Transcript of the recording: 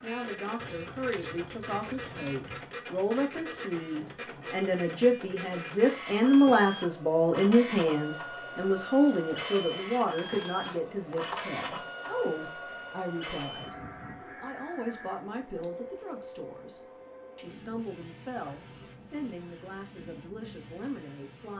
Now the doctor hurriedly took off his coat, rolled up his sleeves, and in a jiffy had Zip and the molasses ball in his hands and was holding it so that the water could not get to Zip's head. "Oh," I replied, "I always bought my pills at the drugstores." She stumbled and fell, sending the glasses of delicious lemonade flying